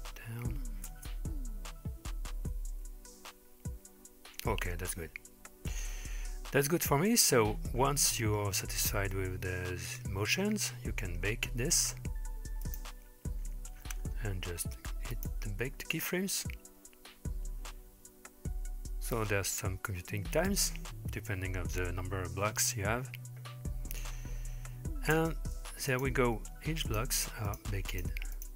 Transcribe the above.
down. Okay, that's good. That's good for me. So once you're satisfied with the motions, you can bake this and just hit the baked keyframes. So there's some computing times depending on the number of blocks you have. And there we go, each blocks are baked.